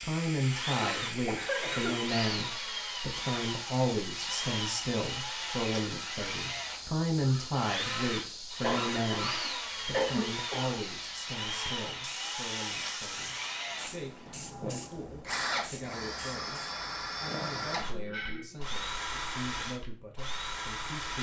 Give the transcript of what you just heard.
Time and tide wait for no man, but time always stands still for a woman's pleasure. Time and tide wait for no man, but time always stands still for a woman's pleasure. Shake, when cool, together with berries, add on a dark layer in the center, cream of melted butter, and 2